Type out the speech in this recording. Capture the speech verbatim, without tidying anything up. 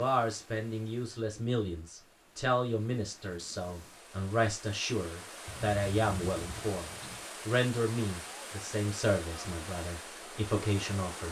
You are spending useless millions. Tell your ministers so, and rest assured that I am well informed. Render me the same service, my brother, if occasion offers.